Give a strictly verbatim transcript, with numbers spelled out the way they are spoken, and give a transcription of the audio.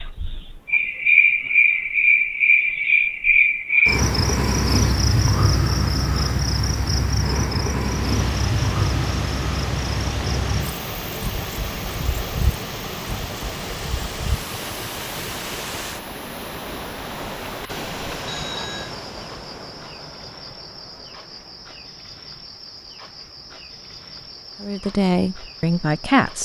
The day bring by cats.